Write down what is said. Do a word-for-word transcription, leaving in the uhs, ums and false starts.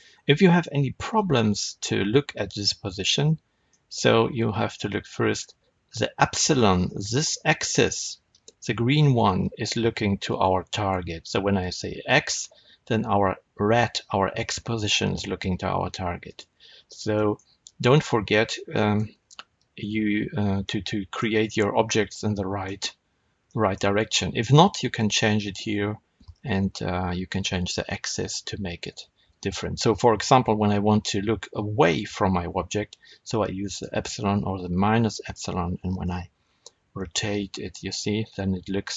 If you have any problems to look at this position, so you have to look first the epsilon, this axis, the green one is looking to our target. So when I say X, then our red, our X position is looking to our target. So don't forget um, you uh, to, to create your objects in the right, right direction. If not, you can change it here and uh, you can change the axis to make it different. So for example, when I want to look away from my object, so I use the epsilon or the minus epsilon, and when I rotate it, you see, then it looks